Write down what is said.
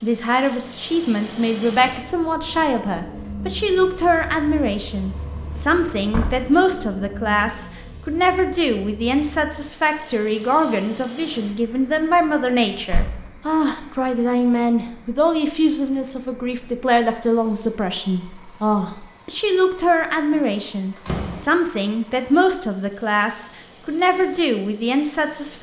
This height of achievement made Rebecca somewhat shy of her, but she looked her admiration, something that most of the class could never do with the unsatisfactory organs of vision given them by Mother Nature. "Ah," cried the dying man, with all the effusiveness of a grief declared after long suppression. "Ah." But she looked her admiration, something that most of the class could never do with the unsatisfactory